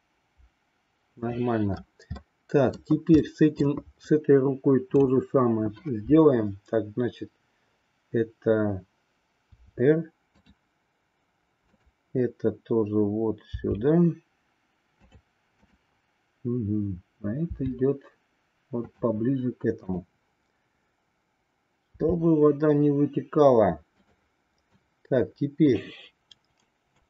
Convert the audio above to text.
Нормально. Так, теперь с этой рукой то же самое сделаем. Так, значит, это R. Это тоже вот сюда. Угу. А это идет вот поближе к этому. Чтобы вода не вытекала. Так, теперь